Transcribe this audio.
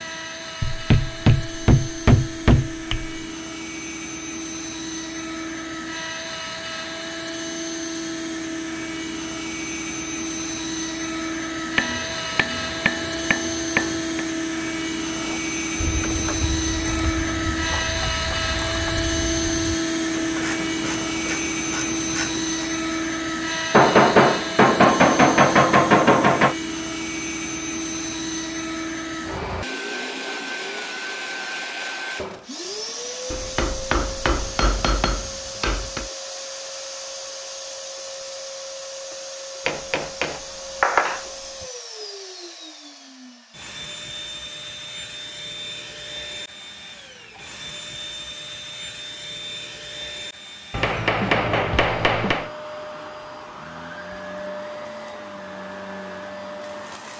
(no speech)